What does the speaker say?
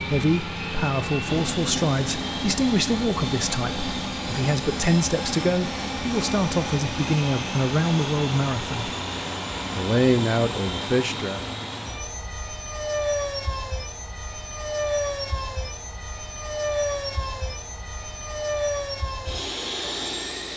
Heavy, powerful, forceful strides distinguish the walk of this type. If he has but 10 steps to go, he will start off as if beginning an around-the-world marathon. Laying out of the fish trap.